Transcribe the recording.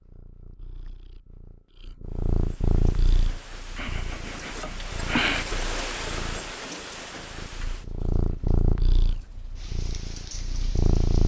(no speech)